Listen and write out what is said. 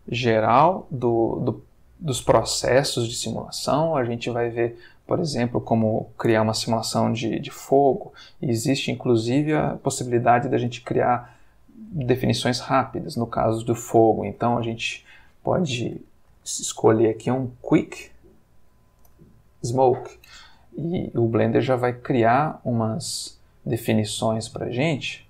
geral dos processos de simulação. A gente vai ver, por exemplo, como criar uma simulação de fogo. Existe, inclusive, a possibilidade da gente criar definições rápidas no caso do fogo. Então, a gente pode escolher aqui um Quick Smoke. E o Blender já vai criar umas definições para a gente.